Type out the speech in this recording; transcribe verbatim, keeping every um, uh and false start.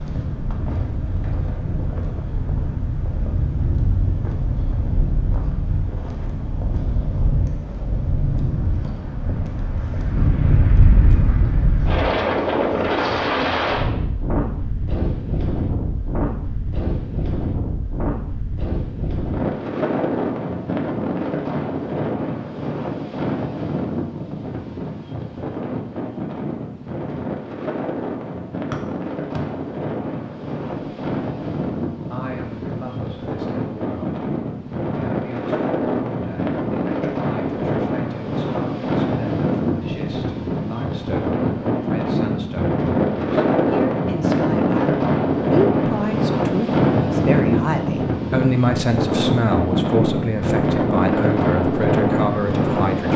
I am Columbus of this little world. I have been taught all day the electric light which reflected in sparkling splendour from the schist, limestone, and old red sandstone of the walls. Here in Sky Isle we prize truthfulness very highly. Only my sense of smell was forcibly affected by an odour of protocarburet of hydrogen.